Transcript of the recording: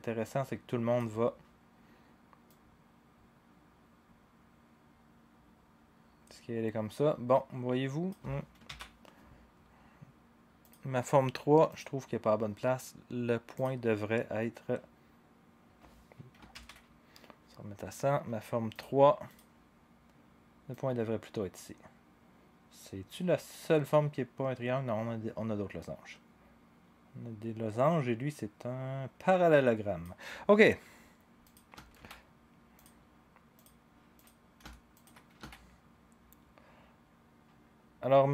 Intéressant, c'est que tout le monde va scaler comme ça. Bon, voyez-vous, ma forme 3, je trouve qu'elle n'est pas à la bonne place. Le point devrait être... On va remettre à 100. Ma forme 3, le point devrait plutôt être ici. C'est-tu la seule forme qui n'est pas un triangle? Non, on a d'autres losanges. On a des losanges et lui, c'est un parallélogramme. OK. Alors,